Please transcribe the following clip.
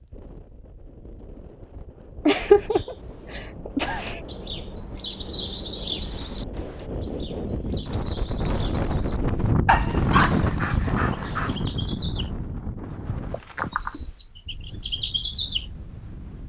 (no speech)